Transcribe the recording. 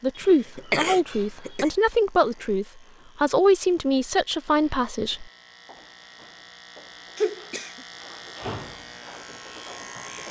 The truth, the whole truth, and nothing but the truth, has always seemed to me such a fine passage.